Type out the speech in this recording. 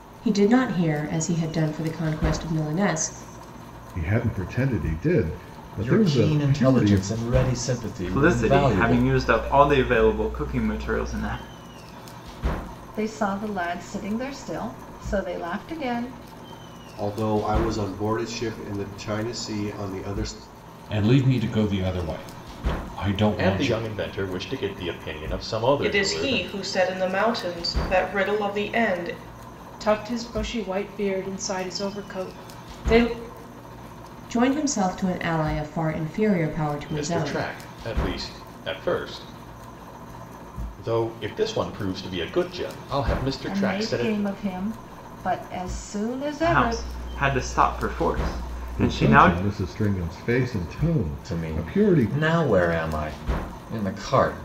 He did not hear as he had done for the conquest of Milaness. He hadn't pretended he did. But your keen intelligence and ready sympathy. Felicity, having used up all the available cooking materials in that. They saw the lads sitting there still, so they laughed again. Although I was on board a ship in the China Sea on the other side. And leave me to go the other way. I don't want. And the young inventor wished to get the opinion of some other. It is he who said in the mountains that riddle of the end. Tucked his bushy white beard inside his overcoat. They joined himself to an ally of far inferior power to his own. Mr. Track, at least, at first. Though, if this one proves to be a good gem, I'll have Mr. Track set it. Game of him, but as soon as ever had to stop perforce. And she now Mrs. Stringham's face and tone to me. A purity. Now where am I? In the cart.